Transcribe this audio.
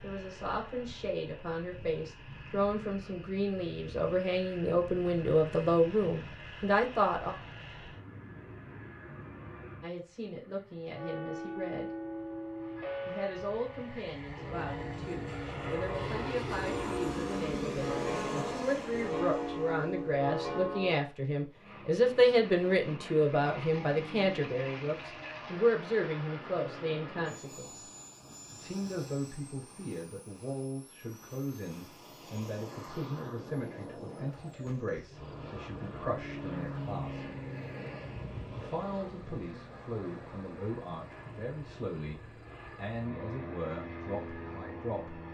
There was a softened shade upon her face, thrown from some green leaves overhanging the open window of the low room, and I thought I had seen it looking at him as he read. He had his old companions about him, too, for there were plenty of high trees in the neighborhood, and 2 or 3 rooks were on the grass looking after him, as if they had been written to about him by the Canterbury rooks, and were observing him closely in consequence. It seemed as though people feared that the walls should close in, and that if the prisoner of the cemetery took a fancy to embrace, they should be crushed in their clasp. The files of police flowed from the low arch very slowly, and, as it were, drop by drop,